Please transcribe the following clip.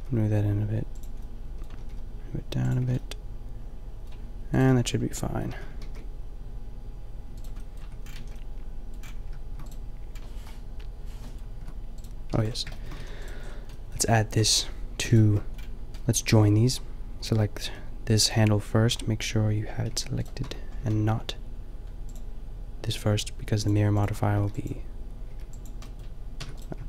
Move that in a bit. Move it down a bit. And that should be fine. Oh yes. Let's add this to, let's join these. Select this handle first. Make sure you have it selected and not this first, because the mirror modifier will be